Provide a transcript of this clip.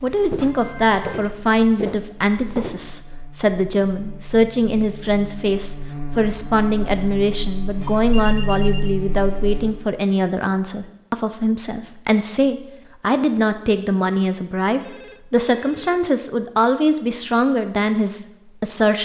"What do you think of that for a fine bit of antithesis?" said the German, searching in his friend's face for responding admiration, but going on volubly without waiting for any other answer. Half of himself. "And say, I did not take the money as a bribe." The circumstances would always be stronger than his assertion.